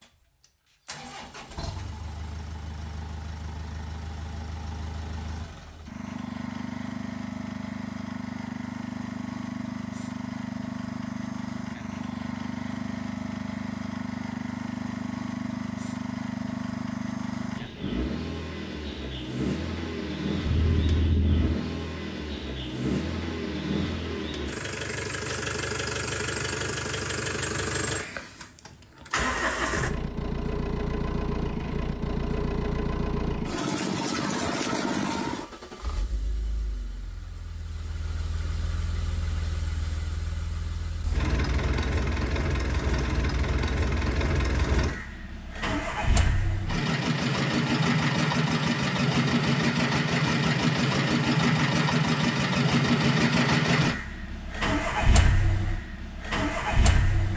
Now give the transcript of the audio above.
(no speech)